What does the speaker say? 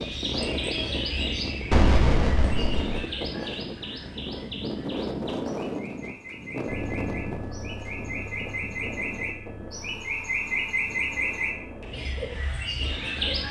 (no speech)